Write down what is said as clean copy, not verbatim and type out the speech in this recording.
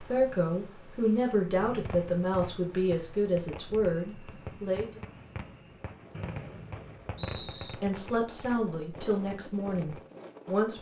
Ferko, who never doubted that the mouse would be as good as its word, lay down and slept soundly till next morning.